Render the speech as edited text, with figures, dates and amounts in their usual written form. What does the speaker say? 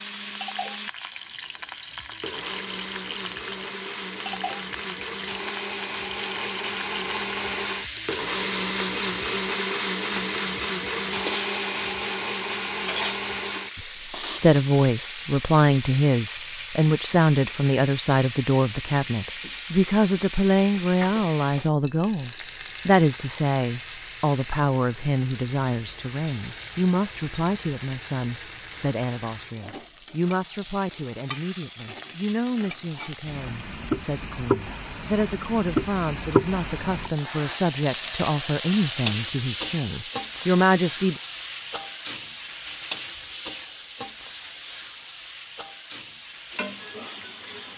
said a voice, replying to his, and which sounded from the other side of the door of the cabinet. Because at the Palais Royal lies all the gold. That is to say, all the power of him who desires to reign. You must reply to it, my son, said Anne of Austria. You must reply to it, and immediately. You know, Monsieur Fouquet, said the queen, that at the court of France it is not the custom for a subject to offer anything to his king. Your Majesty...